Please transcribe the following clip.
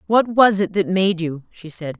"What was it that made you?" she said.